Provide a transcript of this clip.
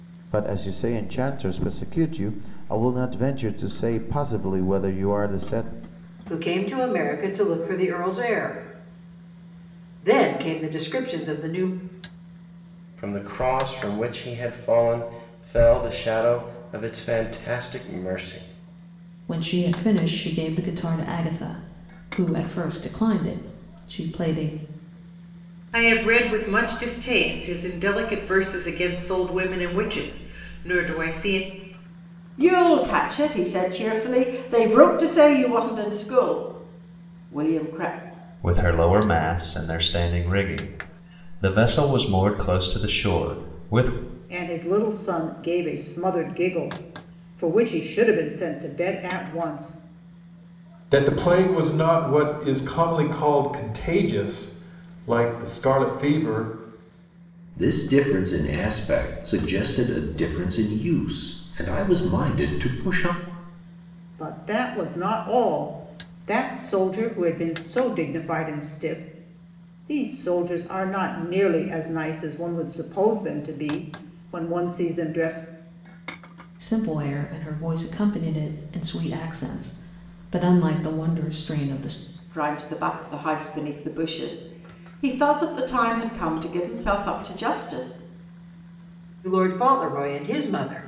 But as you say, enchanters persecute you, I will not venture to say positively whether you are the said who came to America to look for the Earl's heir. Then came the descriptions of the new. From the cross from which he had fallen fell the shadow of its fantastic mercy. When she had finished, she gave the guitar to Agatha, who at first declined it. She played a I have read with much distaste his indelicate verses against old women and witches, nor do I see it. You'll catch it, he said cheerfully. They've wrote to say you wasn't in school. William crept. With her lower masts and their standing rigging, the vessel was moored close to the shore, and his little son gave a smothered giggle, for which he should have been sent to bed at once. That the plague was not what is commonly called contagious, like the scarlet fever. This difference in aspect suggested a difference in use, and I was minded to push up. But that was not all. That soldier who had been so dignified and stiff. These soldiers are not nearly as nice as one would suppose them to be when one sees them dressed. Simple air, and her voice accompanied it in sweet accents, but unlike the wondrous strain of the drive to the back of the house beneath the bushes, he felt that the time had come to give himself up to justice. Lord Fauntleroy and his mother.